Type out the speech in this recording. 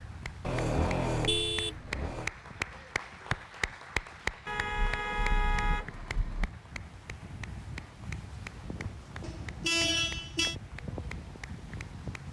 (no speech)